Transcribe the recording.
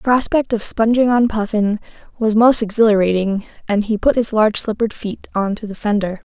Prospect of sponging on Puffin was most exhilarating, and he put his large slippered feet onto the fender.